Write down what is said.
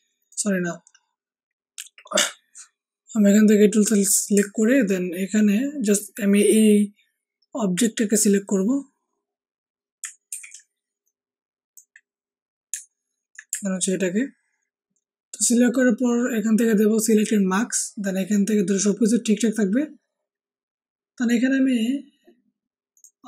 Sorry না, আমি এখান থেকে টুল সিলেক্ট করে দেন এখানে জাস্ট আমি এই অবজেক্টটাকে সিলেক্ট করব, এটাকে তো সিলেক্ট করার পর এখান থেকে দেবো সিলেক্টেড মার্কস। দেন এখান থেকে ধরো সবকিছু ঠিকঠাক থাকবে। তাহলে এখানে আমি